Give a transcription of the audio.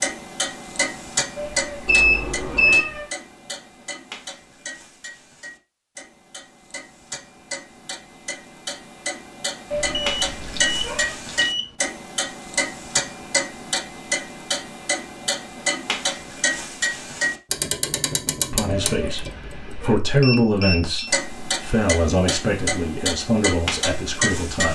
His face, for terrible events fell as unexpectedly as thunderbolts at this critical time.